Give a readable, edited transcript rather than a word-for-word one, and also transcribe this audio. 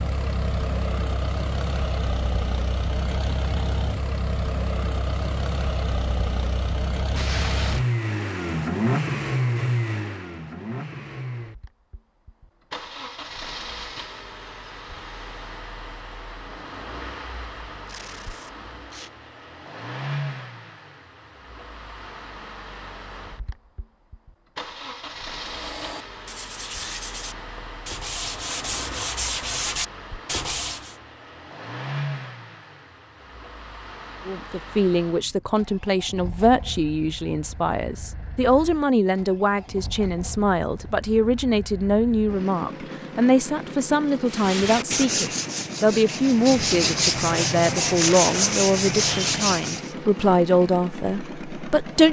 Warmth of feeling which the contemplation of virtue usually inspires. The older moneylender wagged his chin and smiled, but he originated no new remark, and they sat for some little time without speaking. "There'll be a few more tears of surprise there before long, though of a different kind," replied old Arthur. "But don't